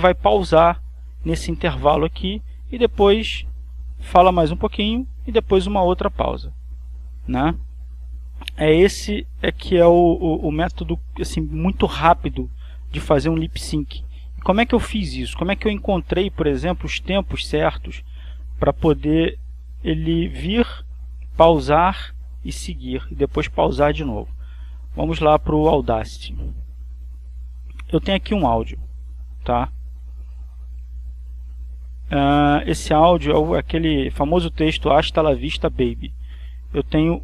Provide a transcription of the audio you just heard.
vai pausar nesse intervalo aqui e depois fala mais um pouquinho e depois uma outra pausa, né? Esse que é o método assim, muito rápido de fazer um lip sync. E como é que eu fiz isso? Como é que eu encontrei, por exemplo, os tempos certos para poder ele vir, pausar e seguir, e depois pausar de novo? Vamos lá para o Audacity. Eu tenho aqui um áudio, tá? Esse áudio é aquele famoso texto Hasta la vista, baby. Eu tenho